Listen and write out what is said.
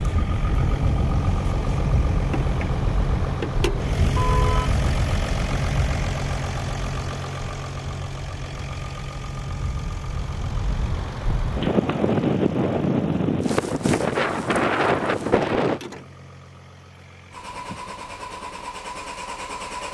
(no speech)